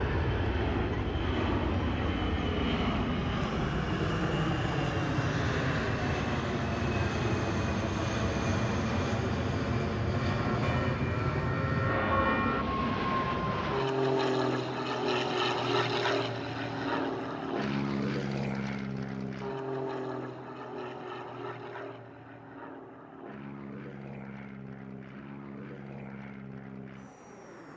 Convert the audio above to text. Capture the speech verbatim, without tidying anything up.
(no speech)